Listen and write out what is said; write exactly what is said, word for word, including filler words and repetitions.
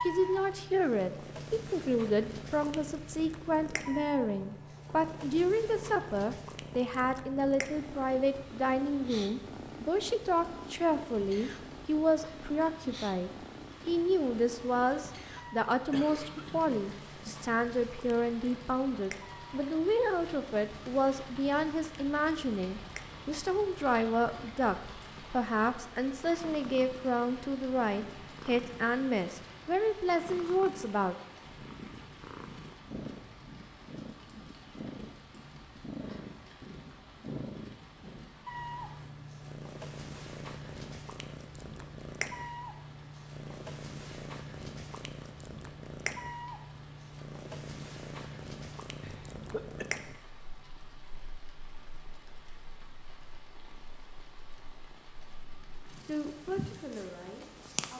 He did not hear it, he concluded from her subsequent bearing. But during the supper they had in the little private dining room, though she talked cheerfully, he was preoccupied. He knew this was the uttermost folly, to stand up here and be pounded, but the way out of it was beyond his imagining. Mister Hoopdriver ducked, perhaps, and certainly gave ground to the right, hit and missed. Very pleasant roads about. To particularize,